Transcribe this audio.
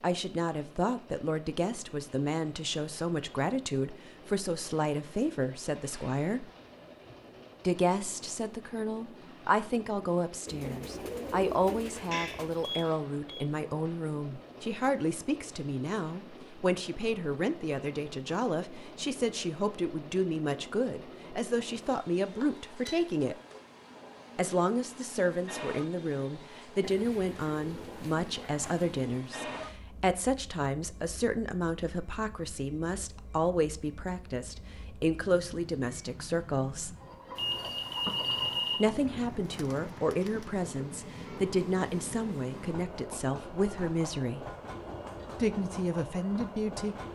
I should not have thought that Lord de Guest was the man to show so much gratitude for so slight a favor, said the squire. De Guest, said the colonel, I think I'll go upstairs. I always have a little arrowroot in my own room. She hardly speaks to me now. When she paid her rent the other day to Jolliffe, she said she hoped it would do me much good, as though she thought me a brute for taking it. As long as the servants were in the room, the dinner went on much as other dinners. At such times, a certain amount of hypocrisy must always be practiced in closely domestic circles. Nothing happened to her or in her presence that did not in some way connect itself with her misery. Dignity of offended beauty